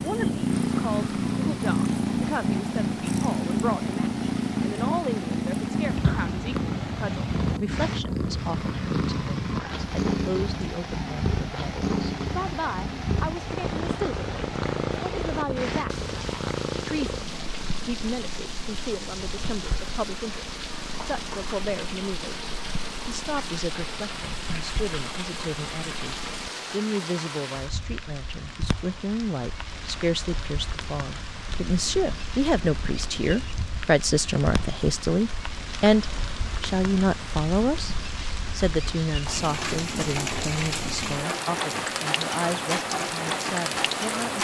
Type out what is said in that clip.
One of these, called Cool-Jaw, because he was 7 feet tall and broad to match, and in all England there could scarcely count his equal to Cudgel. Reflection was often heard to him as he closed the open mouth of the bubbles. By the by, I was forgetting the silver plate. What is the value of that? Treason. Deep menaces concealed under the symbols of public interest. Such were Colbert's maneuvers. He stopped as if reflecting and stood in a hesitating attitude, dimly visible by a street lantern whose flickering light scarcely pierced the fog. "But, monsieur, we have no priest here," cried Sister Martha hastily. "And shall you not follow us?" said the two nuns softly, but in a tone of despair. Opposite, and her eyes rested upon its saddle, yet not